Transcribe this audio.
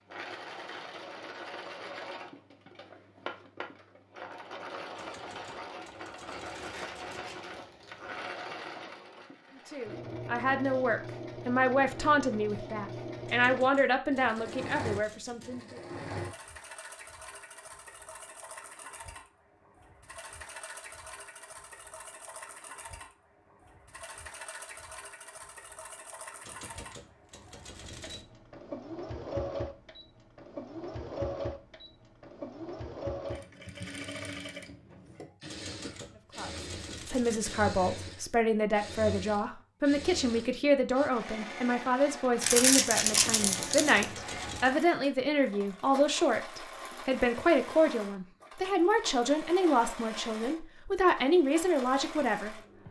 I had no work, and my wife taunted me with that, and I wandered up and down looking everywhere for something to do. Said Mrs. Carbolt, spreading the deck for the jaw. From the kitchen we could hear the door open, and my father's voice bidding the Breton a kindly good night. Evidently the interview, although short, had been quite a cordial one. They had more children, and they lost more children, without any reason or logic whatever.